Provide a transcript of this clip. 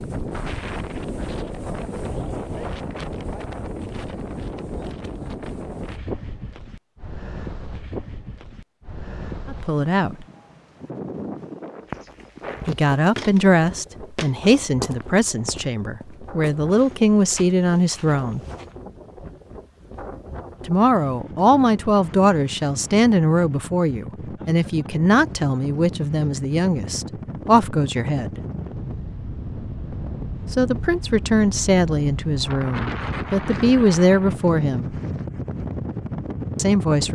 Pull it out. He got up and dressed and hastened to the presence chamber, where the little king was seated on his throne. Tomorrow, all my 12 daughters shall stand in a row before you, and if you cannot tell me which of them is the youngest, off goes your head. So the prince returned sadly into his room, but the bee was there before him. Same voice